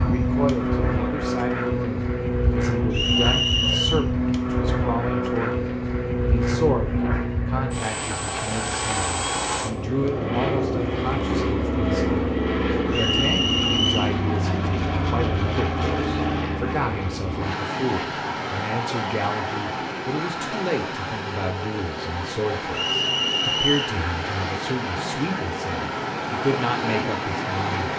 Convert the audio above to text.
recoiled to the other side of the room as he was grabbing a serpent which was crawling toward him. He saw it in contact with his nervous hand. He drew it almost unconsciously from his hand. D'Artagnan, whose ideas had taken quite another course, forgot himself like a fool, and answered gallantly that it was too late to think about duels and sword fights. It appeared to him to have a certain sweetness in it. He could not make up his mind